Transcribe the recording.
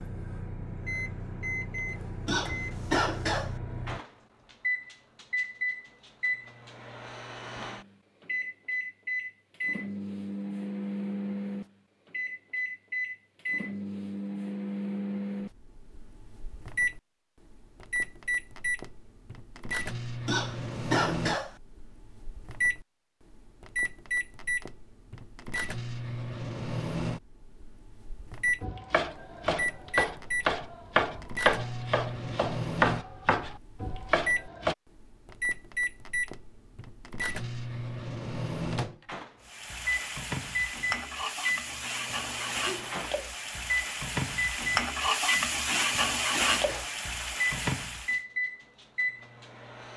(no speech)